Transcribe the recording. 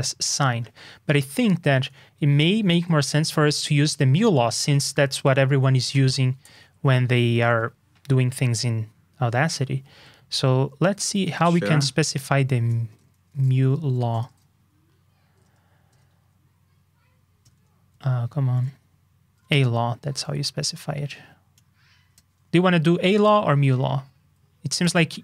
as signed. But I think that it may make more sense for us to use the mu loss, since that's what everyone is using when they are doing things in Audacity. So let's see how we can specify the mu law. Come on. A law, that's how you specify it. Do you want to do a law or mu law? It seems like